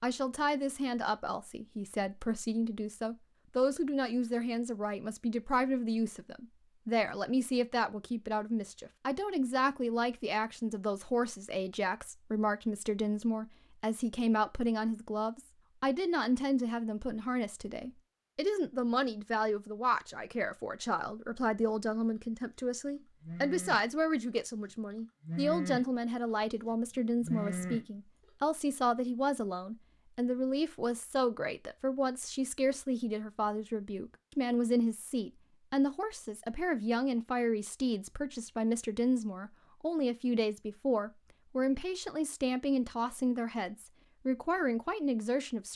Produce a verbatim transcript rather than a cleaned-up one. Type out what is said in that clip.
"I shall tie this hand up, Elsie," he said, proceeding to do so. "Those who do not use their hands aright must be deprived of the use of them. There, let me see if that will keep it out of mischief." "I don't exactly like the actions of those horses, Ajax," remarked Mister Dinsmore, as he came out putting on his gloves. "I did not intend to have them put in harness today." "It isn't the moneyed value of the watch I care for, child," replied the old gentleman contemptuously. "And besides, where would you get so much money?" The old gentleman had alighted while Mister Dinsmore was speaking. Elsie saw that he was alone, and the relief was so great that for once she scarcely heeded her father's rebuke. The man was in his seat, and the horses, a pair of young and fiery steeds purchased by Mister Dinsmore only a few days before, were impatiently stamping and tossing their heads, requiring quite an exertion of